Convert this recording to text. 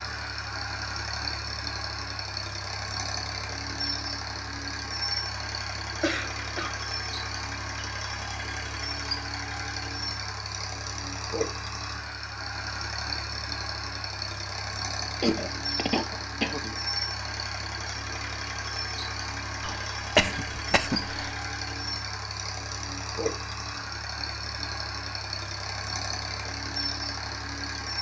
(no speech)